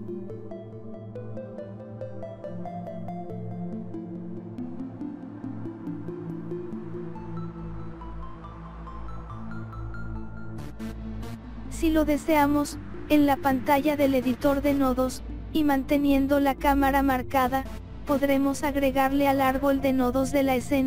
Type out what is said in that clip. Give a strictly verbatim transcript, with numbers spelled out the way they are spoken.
Si lo deseamos, en la pantalla del editor de nodos, y manteniendo la cámara marcada, podremos agregarle al árbol de nodos de la escena